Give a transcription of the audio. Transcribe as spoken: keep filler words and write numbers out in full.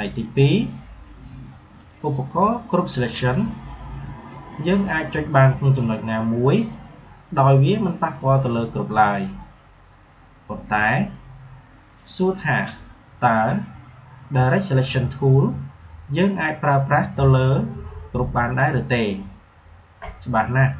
ទីពីរឧបករណ៍ group selection យើងអាចចុចបានក្នុងចំណុចណាមួយដោយវាមិនប៉ះពាល់ទៅលើ group ឡើយប៉ុន្តែសួរថាតើ direct selection tool យើងអាចប្រើប្រាស់ទៅលើ group បានដែរឬទេច្បាស់ណាស់